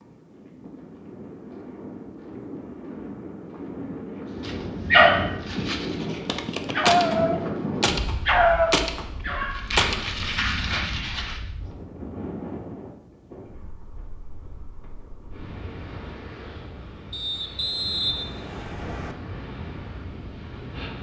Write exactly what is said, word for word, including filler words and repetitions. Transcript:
(no speech)